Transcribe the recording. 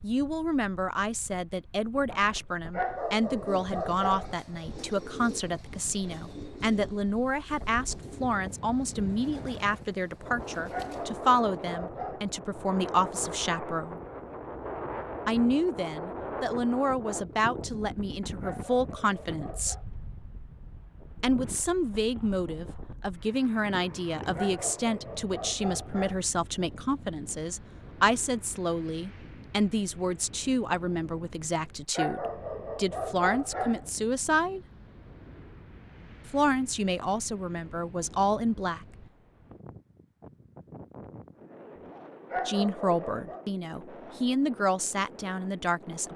You will remember I said that Edward Ashburnham and the girl had gone off that night to a concert at the casino, and that Lenora had asked Florence almost immediately after their departure to follow them and to perform the office of chaperone. I knew then that Lenora was about to let me into her full confidence. And with some vague motive of giving her an idea of the extent to which she must permit herself to make confidences, I said slowly, and these words too I remember with exactitude, "Did Florence commit suicide?" Florence, you may also remember, was all in black. Jean Hurlburt, he and the girl sat down in the darkness